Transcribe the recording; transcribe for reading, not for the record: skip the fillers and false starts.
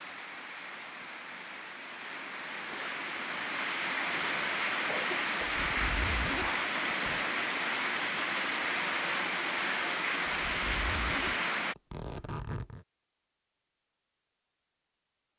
(no speech)